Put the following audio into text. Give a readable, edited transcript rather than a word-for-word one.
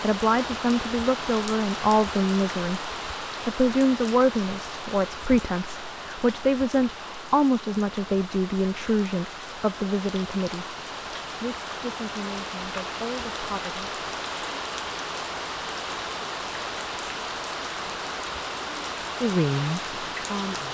It obliges them to be looked over in all their misery. It presumes a worthiness, or its pretence, which they resent almost as much as they do the intrusion of the visiting committee. This disinclination is as old as poverty. Serene, calm